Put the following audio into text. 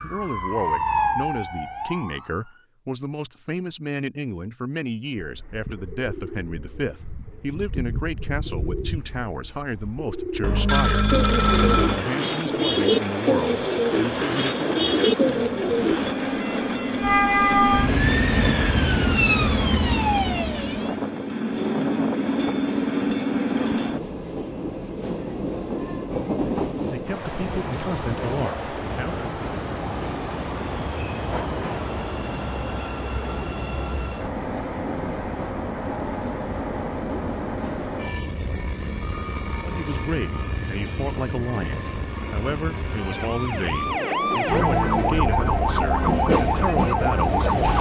The Earl of Warwick, known as the Kingmaker, was the most famous man in England for many years after the death of Henry V. He lived in a great castle with 2 towers higher than most church spires. It was the handsomest dwelling in the world and is visited frequently. They kept the people in constant alarm. He was brave, and he fought like a lion. However, it was all in vain. They fled from the gate ahead of him, sir, and a terrible battle was won.